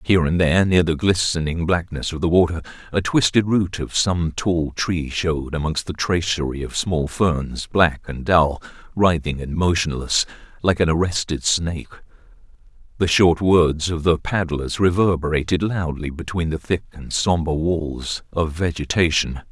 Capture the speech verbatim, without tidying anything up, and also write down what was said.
Here and there, near the glistening blackness of the water, a twisted root of some tall tree showed amongst the tracery of small ferns, black and dull, writhing and motionless, like an arrested snake. The short words of the paddlers reverberated loudly between the thick and sombre walls of vegetation.